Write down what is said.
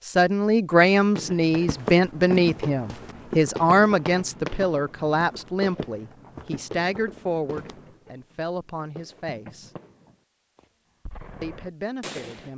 Suddenly, Graham's knees bent beneath him. His arm against the pillar collapsed limply. He staggered forward and fell upon his face. Sleep had benefited him.